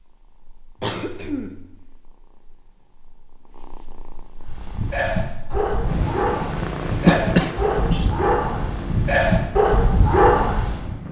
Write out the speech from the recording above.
(no speech)